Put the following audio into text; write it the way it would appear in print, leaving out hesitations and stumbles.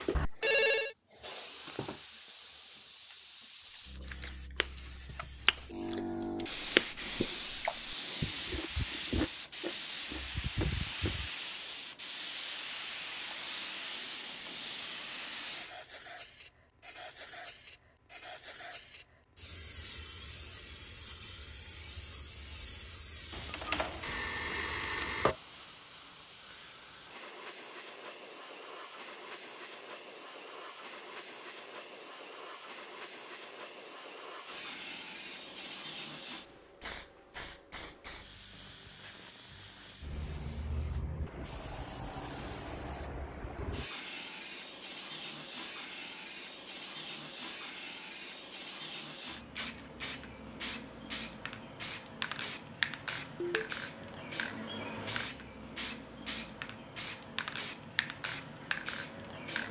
(no speech)